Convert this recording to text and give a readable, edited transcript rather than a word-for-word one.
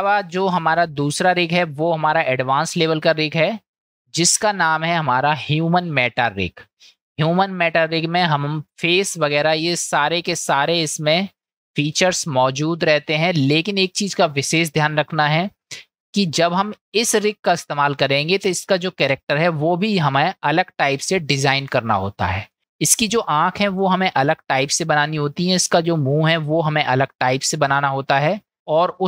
जो हमारा दूसरा रिग है वो हमारा एडवांस लेवल का रिग है जिसका नाम है हमारा human Meta rig. Human Meta rig में हम फेस वगैरह ये सारे के सारे इसमें फीचर्स मौजूद रहते हैं, लेकिन एक चीज़ का विशेष ध्यान रखना है कि जब हम इस रिग का इस्तेमाल करेंगे तो इसका जो कैरेक्टर है वो भी हमें अलग टाइप से डिज़ाइन करना होता है। इसकी जो आँख है वो हमें अलग टाइप से बनानी होती है, इसका जो मुंह है वो हमें अलग टाइप से बनाना होता है और